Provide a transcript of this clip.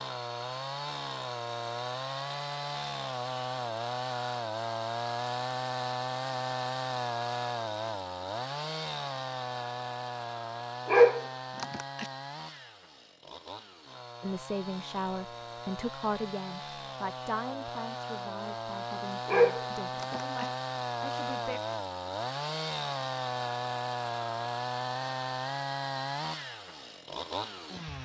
In the saving shower, and took heart again, like dying plants revived by heaven's aid. Death so much, I should be buried.